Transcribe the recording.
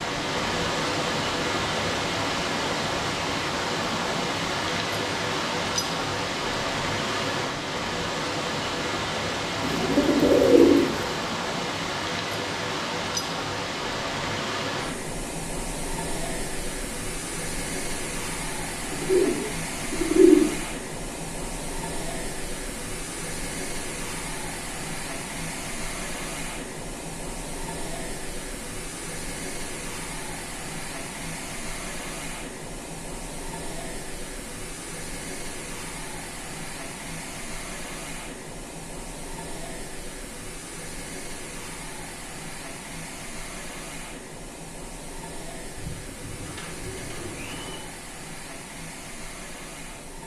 (no speech)